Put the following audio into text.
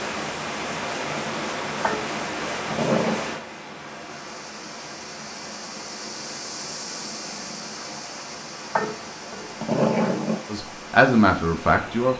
As a matter of fact, you are